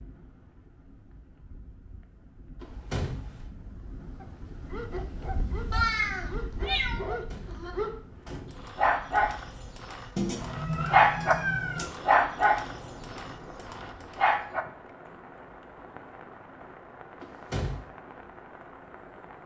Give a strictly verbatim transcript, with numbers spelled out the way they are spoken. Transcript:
(no speech)